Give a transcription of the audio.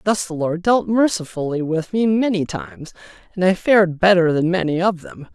Thus the Lord dealt mercifully with me many times, and I fared better than many of them.